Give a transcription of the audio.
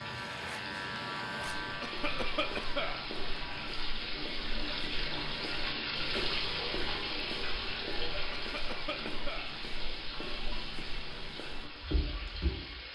(no speech)